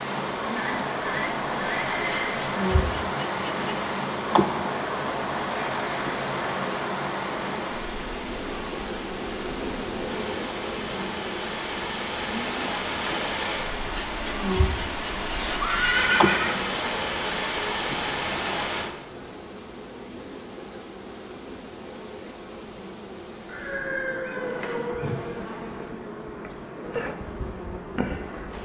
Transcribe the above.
(no speech)